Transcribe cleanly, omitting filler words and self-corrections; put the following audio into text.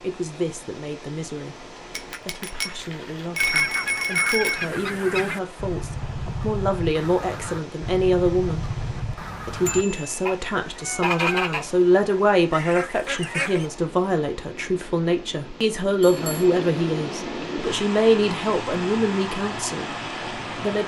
It was this that made the misery, that he passionately loved her, and thought her, even with all her faults, more lovely and more excellent than any other woman, that he deemed her so attached to some other man, so led away by her affection for him as to violate her truthful nature. He is her lover, whoever he is, but she may need help and womanly counsel. Then